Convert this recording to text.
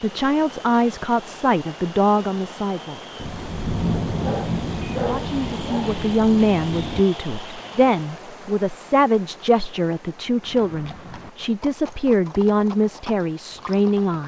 The child's eyes caught sight of the dog on the sidewalk, watching to see what the young man would do to it. Then, with a savage gesture at the two children, she disappeared beyond Miss Terry's straining eyes.